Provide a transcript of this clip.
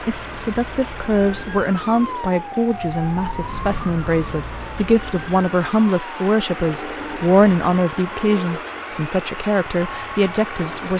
Its seductive curves were enhanced by a gorgeous and massive specimen bracelet, the gift of one of her humblest worshippers, worn in honor of the occasion. In such a character, the adjectives were